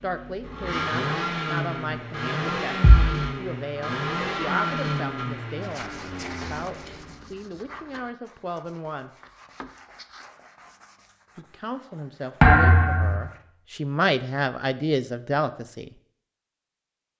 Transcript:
Darkly, Harry murmured, not unlike the music destined to avail the opposite himself in this daylight, about between the witching hours of 12 and 1. He counselled himself to wait for her. She might have ideas of delicacy.